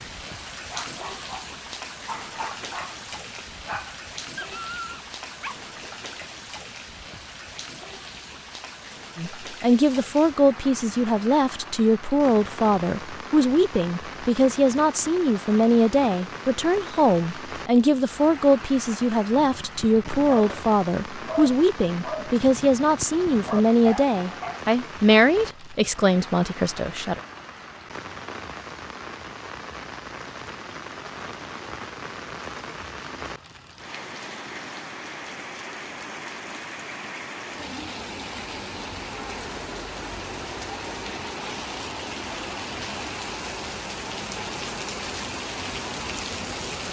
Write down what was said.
And give the 4 gold pieces you have left to your poor old father, who is weeping because he has not seen you for many a day. Return home, and give the 4 gold pieces you have left to your poor old father, who is weeping because he has not seen you for many a day. I married? Exclaimed Monte Cristo, shuddering.